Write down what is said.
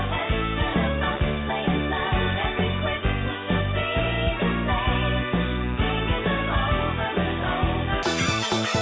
(no speech)